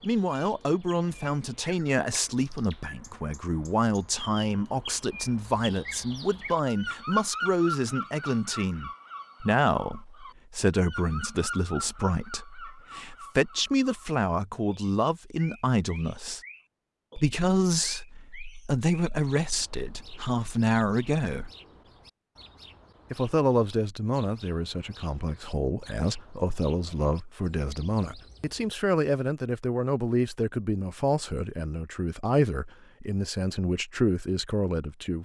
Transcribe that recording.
Meanwhile, Oberon found Titania asleep on a bank where grew wild thyme, oxlips and violets, and woodbine, musk roses and eglantine. "Now," said Oberon to this little sprite, "fetch me the flower called Love in Idleness." Because they were arrested half an hour ago. If Othello loves Desdemona, there is such a complex whole as Othello's love for Desdemona. It seems fairly evident that if there were no beliefs, there could be no falsehood, and no truth either, in the sense in which truth is correlative to